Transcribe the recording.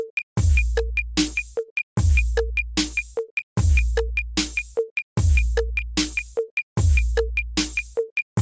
(no speech)